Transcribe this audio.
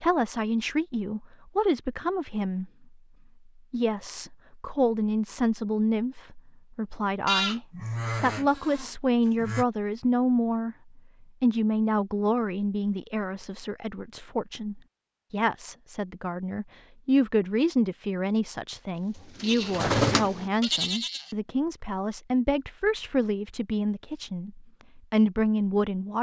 Tell us, I entreat you, what is become of him." "Yes, cold and insensible nymph," replied I, "that luckless swain your brother is no more, and you may now glory in being the heiress of Sir Edward's fortune." "Yes," said the gardener, "you've good reason to fear any such thing, you who are so handsome." To the king's palace, and begged first for leave to be in the kitchen, and bring in wood and water